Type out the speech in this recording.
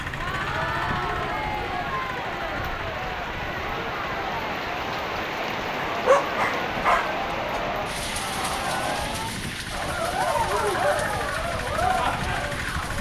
(no speech)